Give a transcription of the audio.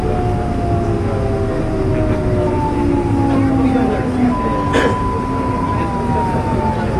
(no speech)